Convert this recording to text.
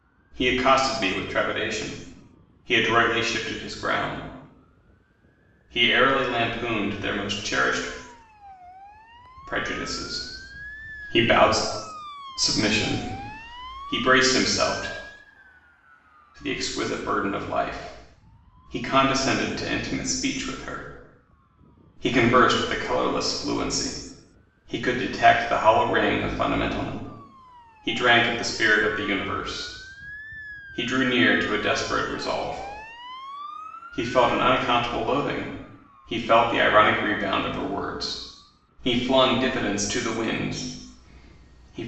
He accosted me with trepidation. He adroitly shifted his ground. He airily lampooned their most cherished prejudices. He bowed submission. He braced himself to the exquisite burden of life. He condescended to intimate speech with her. He conversed with a colorless fluency. He could detect the hollow ring of fundamental. He drank of the spirit of the universe. He drew near to a desperate resolve. He felt an unaccountable loathing. He felt the ironic rebound of her words. He flung diffidence to the winds. He